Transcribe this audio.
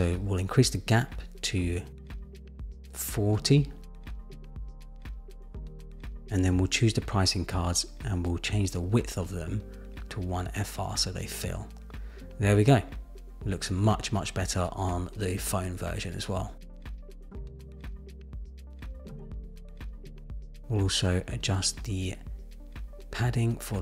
So we'll increase the gap to 40. And then we'll choose the pricing cards and we'll change the width of them to 1 FR so they fill. There we go. It looks much, much better on the phone version as well. We'll also adjust the padding for